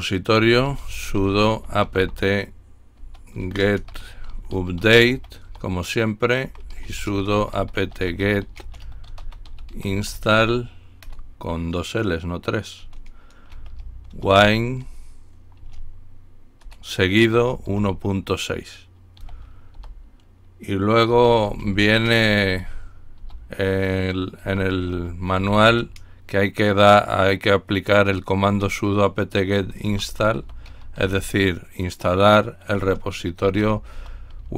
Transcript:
repositorio sudo apt get update, como siempre, y sudo apt get install con 2 L's, no 3. Wine seguido 1.6. Y luego viene en el manual que hay que aplicar el comando sudo apt-get install, es decir, instalar el repositorio